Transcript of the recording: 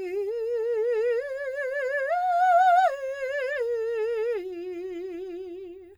(no speech)